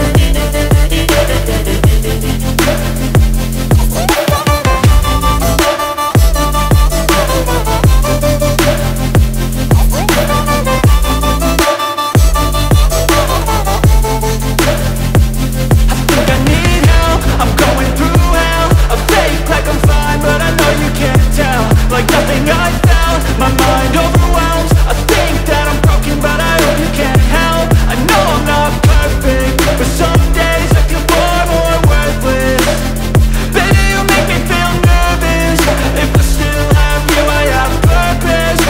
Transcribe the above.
(no speech)